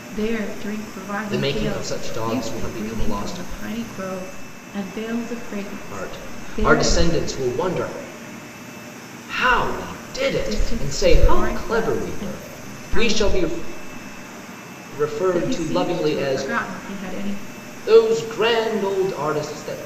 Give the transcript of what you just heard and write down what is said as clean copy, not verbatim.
There, drink the rival The making of such dogs will have become lost. The piney grove and veils of fragrance. Our descendants will wonder how we did it and say how clever we were. We shall be referred to lovingly as those grand old artists that